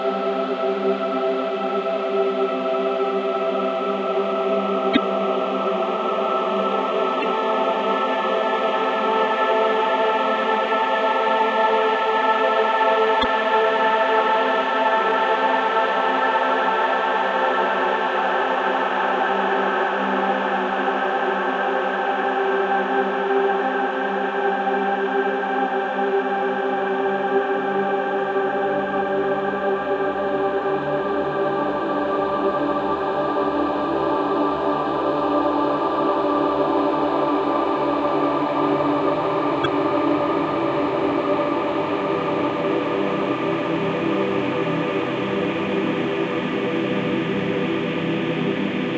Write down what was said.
(no speech)